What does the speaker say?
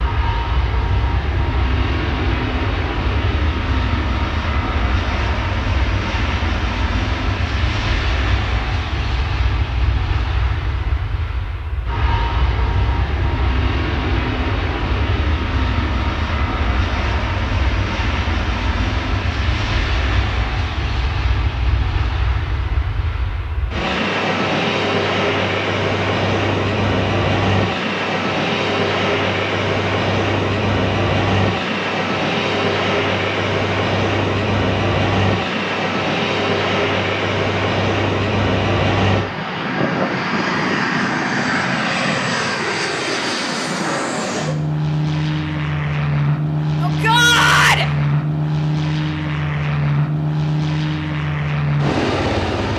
(no speech)